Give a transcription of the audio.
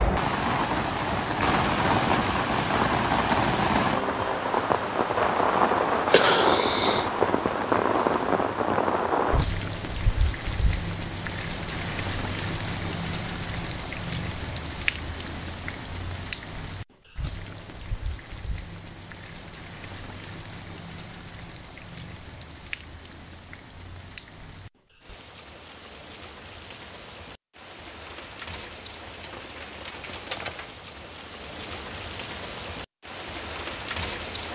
(no speech)